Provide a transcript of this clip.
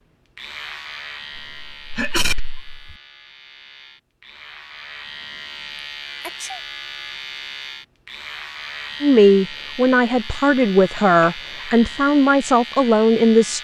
Me when I had parted with her and found myself alone in the